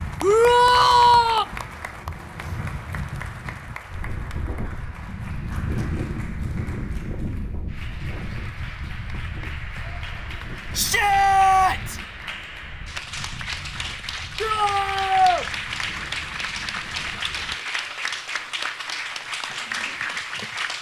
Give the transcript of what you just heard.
Shit! Go!